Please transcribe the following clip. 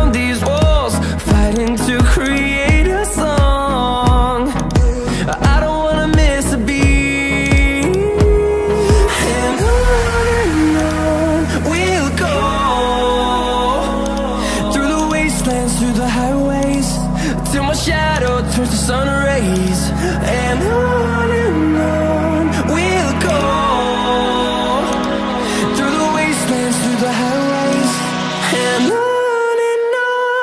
these walls, fighting to create a song. I don't wanna miss a beat. And on we'll go, through the wastelands, through the highways, till my shadow turns to sun rays. And on we'll go, through the wastelands, through the highways, and on.